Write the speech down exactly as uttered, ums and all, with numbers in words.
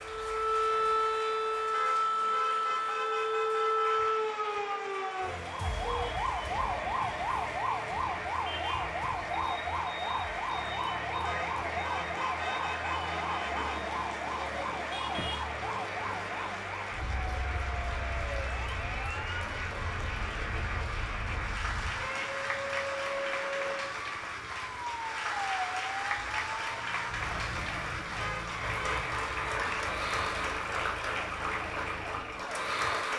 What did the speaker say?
(no speech)